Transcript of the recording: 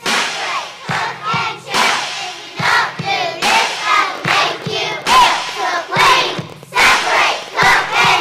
(no speech)